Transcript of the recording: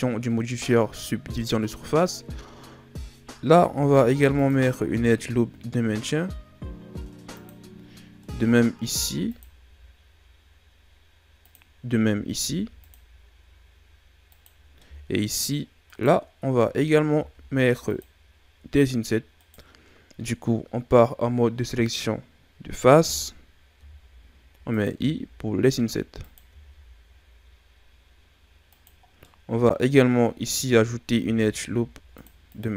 du modifier subdivision de surface. Là, on va également mettre une edge loop de maintien. De même ici. De même ici. Et ici, là, on va également mettre des insets. Du coup, on part en mode de sélection de face. On met I pour les insets. On va également ici ajouter une edge loop